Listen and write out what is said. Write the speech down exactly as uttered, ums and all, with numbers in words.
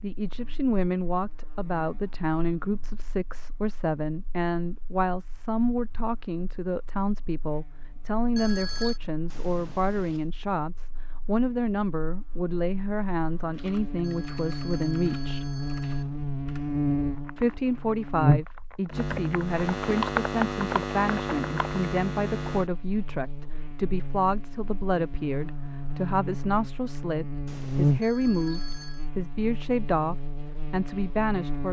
The Egyptian women walked about the town in groups of six or seven, and while some were talking to the townspeople, telling them their fortunes, or bartering in shops, one of their number would lay her hands on anything which was within reach. fifteen forty-five. A gypsy who had infringed the sentence of banishment was condemned by the court of Utrecht to be flogged till the blood appeared, to have his nostrils slit, his hair removed, his beard shaved off, and to be banished for